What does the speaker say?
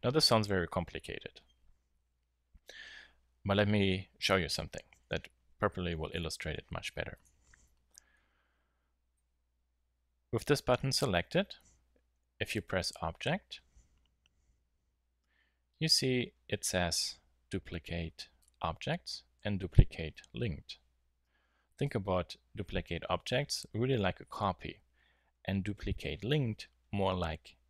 Now this sounds very complicated, but let me show you something that probably will illustrate it much better. With this button selected, if you press Object, you see it says Duplicate Objects and Duplicate Linked. Think about duplicate objects really like a copy, and duplicate linked more like